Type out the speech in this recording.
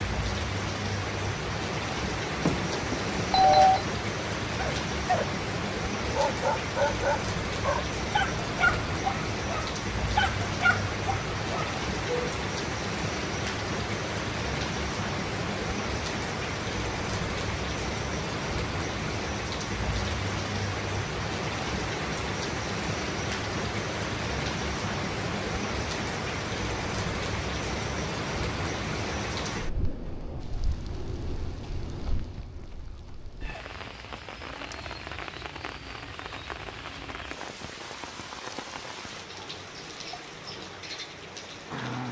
(no speech)